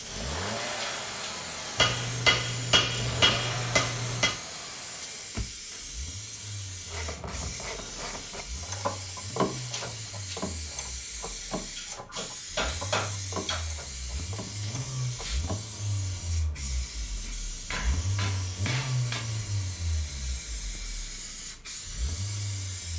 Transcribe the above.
(no speech)